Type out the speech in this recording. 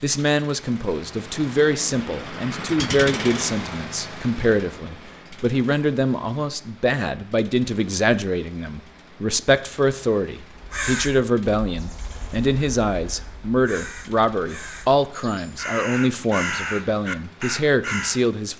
This man was composed of 2 very simple and 2 very good sentiments, comparatively, but he rendered them almost bad by dint of exaggerating them: respect for authority, hatred of rebellion, and in his eyes, murder, robbery, all crimes are only forms of rebellion. His hair concealed his